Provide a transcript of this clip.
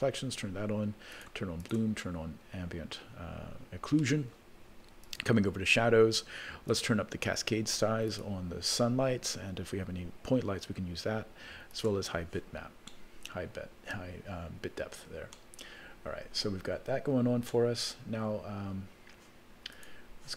reflections, turn that on, turn on bloom, turn on ambient occlusion. Coming over to shadows, let's turn up the cascade size on the sunlights, and if we have any point lights, we can use that, as well as high bit depth there. All right, so we've got that going on for us. Now let's